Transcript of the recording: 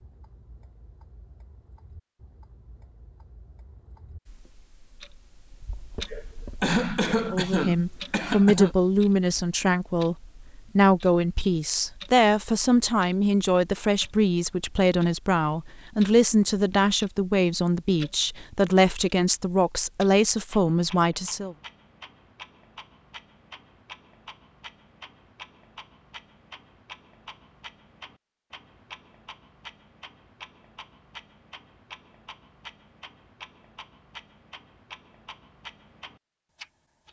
Over him, formidable, luminous, and tranquil. Now go in peace. There, for some time, he enjoyed the fresh breeze which played on his brow, and listened to the dash of the waves on the beach, that left against the rocks a lace of foam as white as silver.